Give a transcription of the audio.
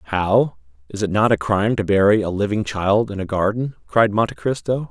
"How? Is it not a crime to bury a living child in a garden?" cried Monte Cristo.